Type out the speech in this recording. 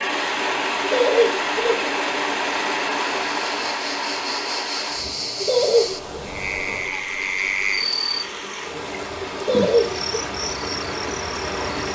(no speech)